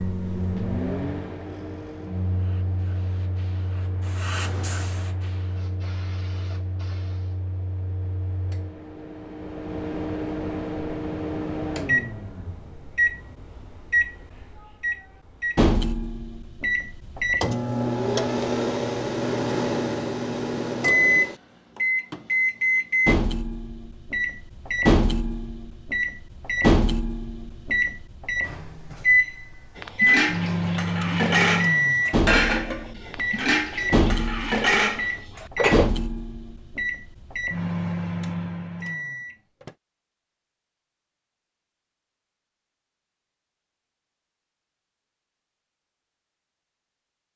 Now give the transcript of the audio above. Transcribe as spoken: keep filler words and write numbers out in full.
(no speech)